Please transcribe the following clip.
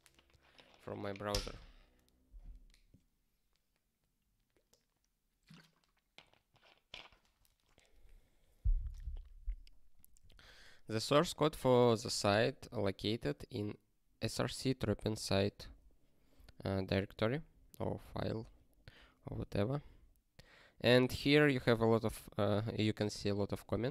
from my browser. The source code for the site located in src Tropian site directory or file or whatever. And here you have a lot of you can see a lot of comments.